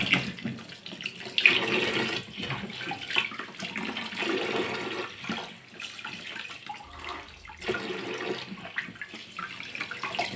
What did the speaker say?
(no speech)